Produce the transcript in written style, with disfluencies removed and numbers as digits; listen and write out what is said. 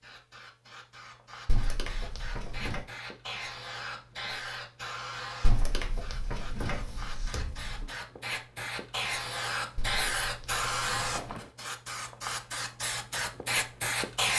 (no speech)